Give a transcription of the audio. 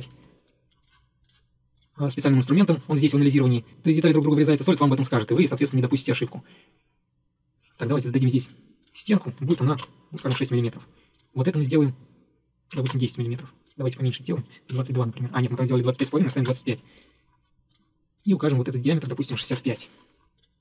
специальным инструментом, он здесь в анализировании. То есть детали друг друга врезаются, Solid вам об этом скажет, и вы, соответственно, не допустите ошибку. Так, давайте зададим здесь стенку, будет она, ну, скажем, 6 мм. Вот это мы сделаем, допустим, 10 мм. Давайте поменьше сделаем, 22, например. А, нет, мы там сделали 25,5, оставим 25. И укажем вот этот диаметр, допустим, 65.